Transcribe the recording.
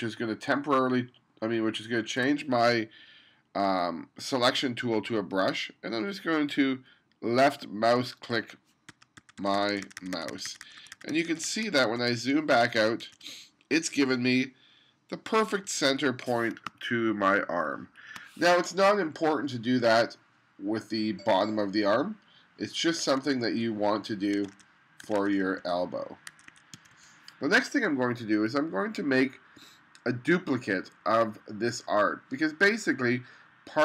is going to change my selection tool to a brush, and I'm just going to left mouse click my mouse. And you can see that when I zoom back out, it's given me the perfect center point to my arm. Now, it's not important to do that with the bottom of the arm. It's just something that you want to do for your elbow. The next thing I'm going to do is I'm going to make a duplicate of this art, because basically